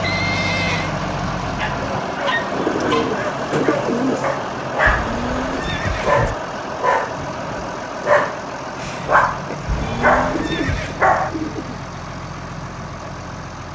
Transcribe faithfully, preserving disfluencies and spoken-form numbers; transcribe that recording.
(no speech)